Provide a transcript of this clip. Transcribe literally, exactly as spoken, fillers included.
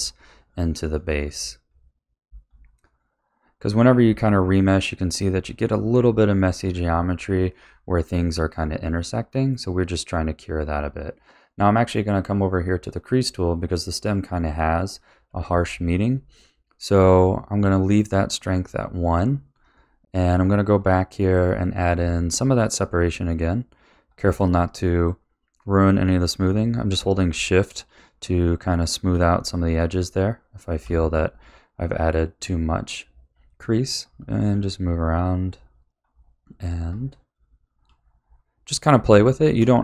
into the base. Because whenever you kind of remesh, you can see that you get a little bit of messy geometry where things are kind of intersecting. So we're just trying to cure that a bit. Now I'm actually going to come over here to the crease tool because the stem kind of has a harsh meeting. So I'm going to leave that strength at one. And I'm going to go back here and add in some of that separation again. Careful not to ruin any of the smoothing. I'm just holding shift to kind of smooth out some of the edges there if I feel that I've added too much crease, and just move around and just kind of play with it. You don't